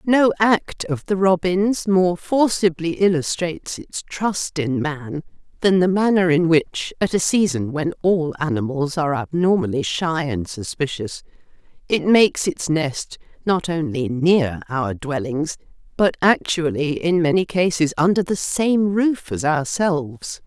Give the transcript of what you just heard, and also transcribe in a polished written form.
No act of the Robins more forcibly illustrates its trust in man than the manner in which, at a season when all animals are abnormally shy and suspicious, it makes its nest not only near our dwellings, but actually, in many cases, under the same roof as ourselves.